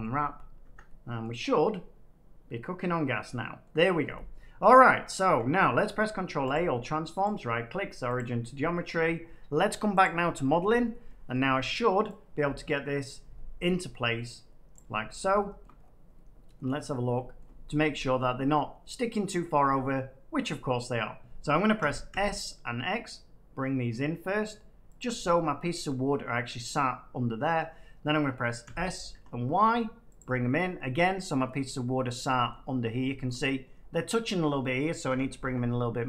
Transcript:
Unwrap. And we should be cooking on gas now. There we go. Alright, so now let's press Ctrl A, all transforms, right click, origin to geometry. Let's come back now to modeling, and now I should be able to get this into place like so. And let's have a look to make sure that they're not sticking too far over, which of course they are. So I'm going to press S and X, bring these in first, just so my pieces of wood are actually sat under there. Then I'm going to press S and Y, bring them in again, so my pieces of wood are sat under here. You can see they're touching a little bit here, so I need to bring them in a little bit